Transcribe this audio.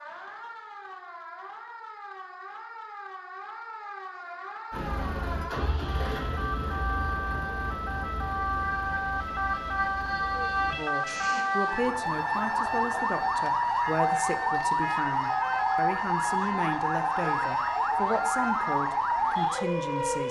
Who appeared to know quite as well as the doctor where the sick were to be found. Very handsome remainder left over for what Sam called contingencies.